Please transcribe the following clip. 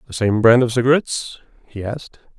The same brand of cigarettes?" he asked.